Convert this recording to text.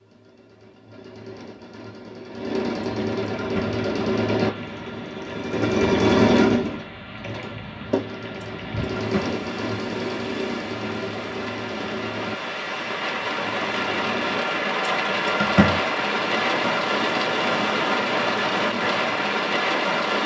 (no speech)